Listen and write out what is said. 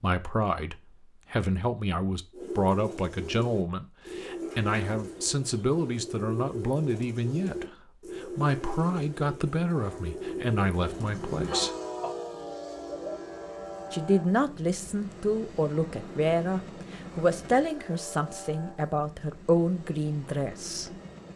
my pride. Heaven help me, I was brought up like a gentlewoman, and I have sensibilities that are not blunted even yet. My pride got the better of me, and I left my place. She did not listen to or look at Vera, who was telling her something about her own green dress.